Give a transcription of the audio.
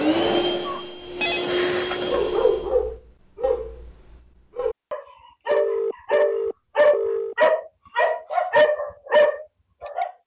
(no speech)